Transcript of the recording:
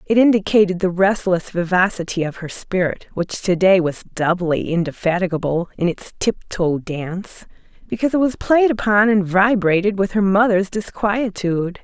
It indicated the restless vivacity of her spirit, which today was doubly indefatigable in its tiptoe dance, because it was played upon and vibrated with her mother's disquietude.